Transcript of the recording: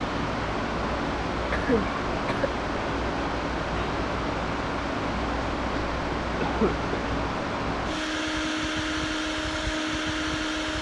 (no speech)